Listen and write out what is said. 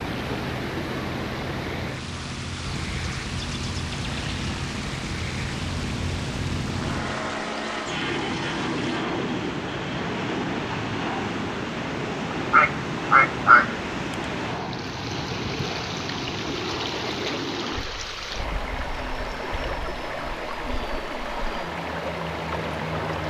(no speech)